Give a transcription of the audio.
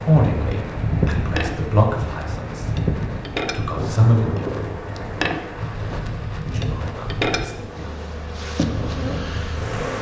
Accordingly, I pressed the block of hyacinths, took off some of the paper, and tried unpacing the other.